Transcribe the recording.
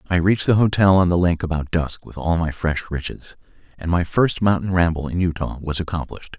I reached the hotel on the lake about dusk with all my fresh riches, and my first mountain ramble in Utah was accomplished.